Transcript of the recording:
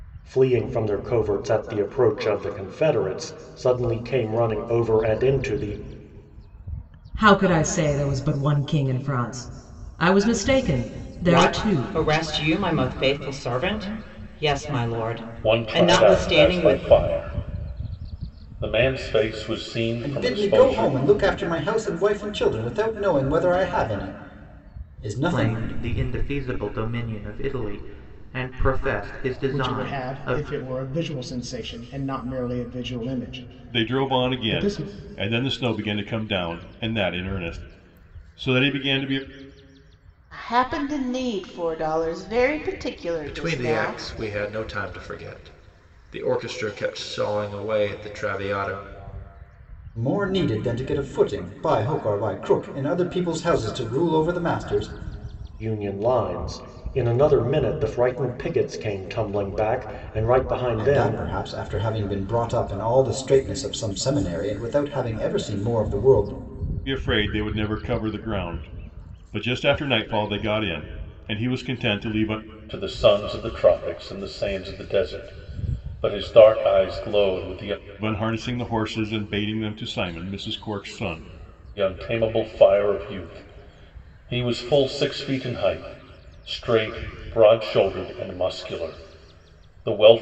fleeing from their coverts at the approach of the Confederates, suddenly came running over and into the... How could I say there was but one king in France? I was mistaken. There are two. Arrest you, my most faithful servant? Yes, my lord. One tried notwithstanding with fire. The man's face was seen from exposure. Bid me go home and look after my house and wife and children without knowing whether I have any. Is nothing... claimed the indefeasible dominion of Italy, and professed his design which it would have if it were a visual sensation and not merely a visual image. They drove on again, and then the snow began to come down, and that in earnest. So that he began to be... I happened to need $4 very particular. Between the acts, we had no time to forget. The orchestra kept sawing away at the Traviata. More needed than to get a footing, by hook or by crook, in other people's houses to rule over the masters. Union lines. In another minute the frightened pickets came tumbling back, and right behind them... That perhaps after having been brought up in all the straightness of some seminary, and without having ever seen more of the world... Be afraid they would never cover the ground. But just after nightfall they got in, and he was content to leave to the suns of the tropics and the sands of the desert. But his dark eyes glowed with the unharnessing the horses and baiting them to Simon, Mrs. Cork's son. The untamable fire of youth. He was full 6 feet in height, straight, broad-shouldered, and muscular. The well